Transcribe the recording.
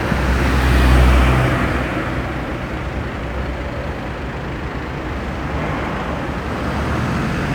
(no speech)